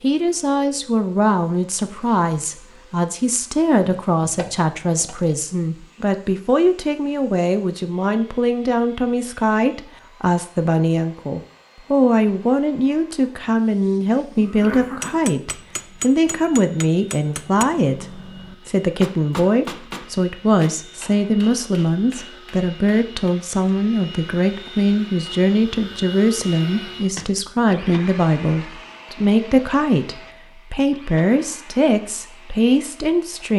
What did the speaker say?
Peter's eyes were round with surprise as he stared across at Chatra's prison. "But before you take me away, would you mind pulling down Tommy's kite?" asked the bunny uncle. "Oh, I wanted you to come and help me build a kite, and then come with me and fly it," said the kitten boy. So it was, say the Muslimans, that a bird told someone of the great queen whose journey to Jerusalem is described in the Bible. To make the kite: paper, sticks, paste, and string.